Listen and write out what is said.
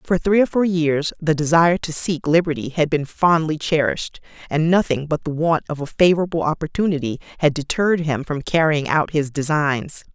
For 3 or 4 years, the desire to seek liberty had been fondly cherished, and nothing but the want of a favorable opportunity had deterred him from carrying out his designs.